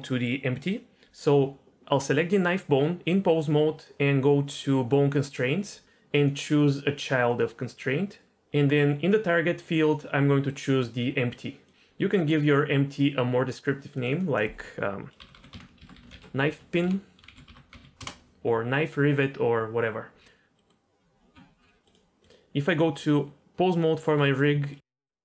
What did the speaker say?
to the empty. So I'll select the knife bone in pose mode and go to bone constraints and choose a child of constraint. And then in the target field, I'm going to choose the empty. You can give your empty a more descriptive name like knife pin or knife rivet or whatever. If I go to pose mode for my rig,